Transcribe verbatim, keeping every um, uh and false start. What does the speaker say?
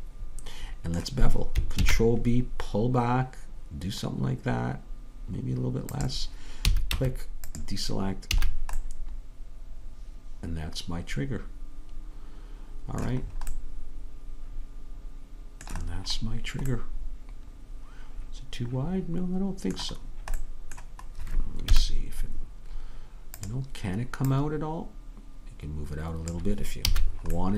And let's bevel. Control B, pull back, do something like that. Maybe a little bit less. Click, deselect. And that's my trigger. All right. And that's my trigger. Is it too wide? No, I don't think so. Let me see if it, you know, can it come out at all? You can move it out a little bit if you want it.